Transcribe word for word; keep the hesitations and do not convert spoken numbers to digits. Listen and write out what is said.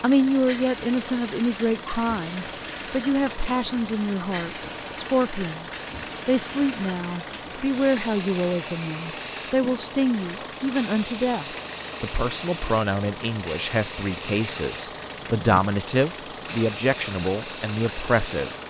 I mean, you are yet innocent of any great crime, but you have passions in your heart, scorpions. They sleep now. Beware how you awaken them. They will sting you, even unto death. The personal pronoun in English has three cases: the dominative, the objectionable, and the oppressive.